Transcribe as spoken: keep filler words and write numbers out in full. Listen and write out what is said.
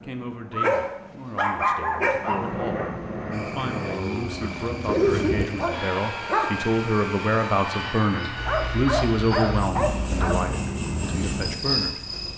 Came over daily, or almost daily, to phone at home. And finally, when Lucy broke off her engagement with Harold, he told her of the whereabouts of Bernard. Lucy was overwhelmed and delighted, wanting to fetch Bernard.